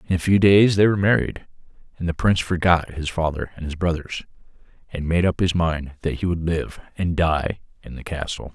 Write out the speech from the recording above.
In a few days they were married, and the prince forgot his father and his brothers, and made up his mind that he would live and die in the castle.